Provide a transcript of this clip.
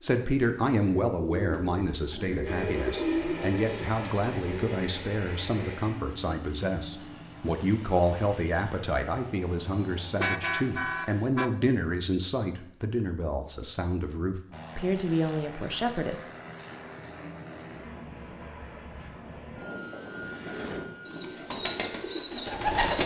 said Peter. "I am well aware mine is a state of happiness, and yet how gladly could I spare some of the comforts I possess. What you call healthy appetite I feel is hunger's savage tooth, and when no dinner is in sight, the dinner bell's a sound of ruth." Appeared to be only a poor shepherdess.